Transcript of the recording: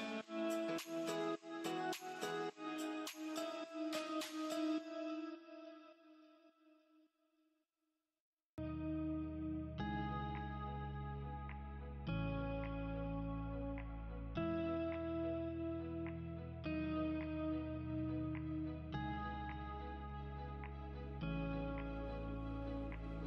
(no speech)